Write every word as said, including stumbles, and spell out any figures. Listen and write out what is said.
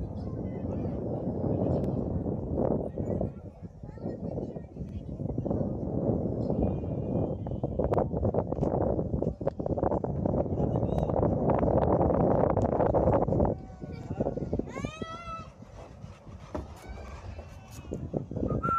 (no speech)